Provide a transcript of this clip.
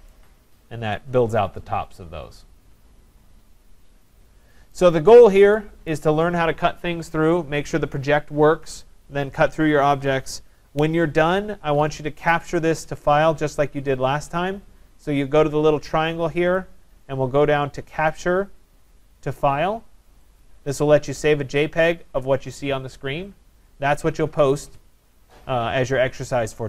And that builds out the tops of those. So the goal here is to learn how to cut things through, make sure the project works, then cut through your objects. When you're done, I want you to capture this to file just like you did last time. So you go to the little triangle here, and we'll go down to capture to file. This will let you save a JPEG of what you see on the screen. That's what you'll post as your exercise for